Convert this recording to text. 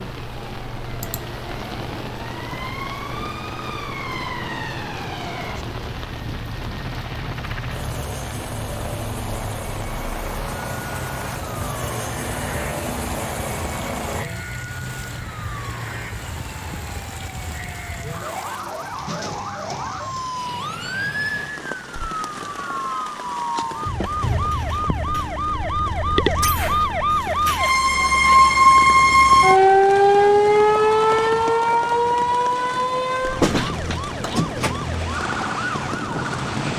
(no speech)